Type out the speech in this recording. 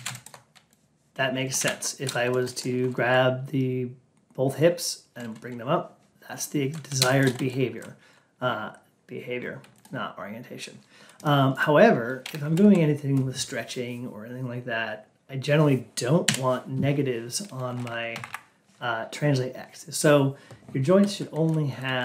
that makes sense. If I was to grab both hips and bring them up, that's the desired behavior. Not orientation. However, if I'm doing anything with stretching or anything like that, I generally don't want negatives on my translate X. So your joints should only have